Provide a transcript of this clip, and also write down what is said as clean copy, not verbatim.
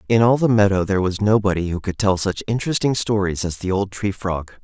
In all the meadow there was nobody who could tell such interesting stories as the old tree frog.